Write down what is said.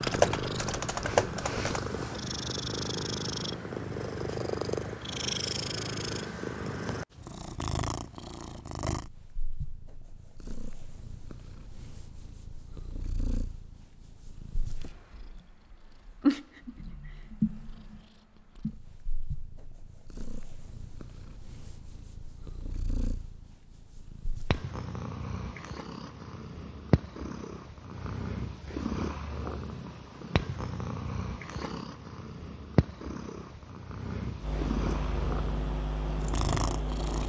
(no speech)